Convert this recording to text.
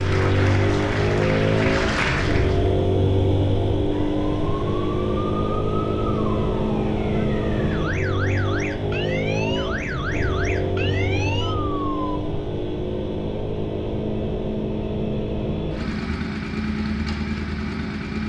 (no speech)